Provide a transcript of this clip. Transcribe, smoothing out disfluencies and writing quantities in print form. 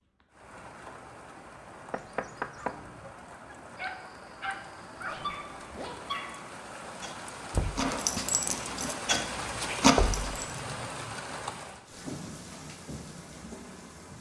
(no speech)